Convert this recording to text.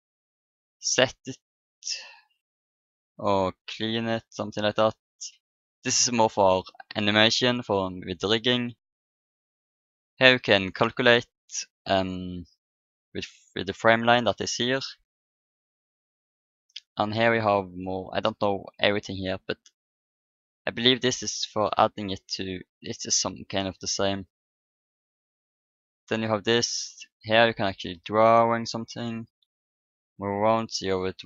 set it og clean it samtidig etter at this is more for animation, for with rigging. Here you can calculate with the frame line that is here. And here we have more, I don't know everything here, but I believe this is for adding it to, this is some kind of the same. Then you have this, here you can actually drawing something, move around, see how it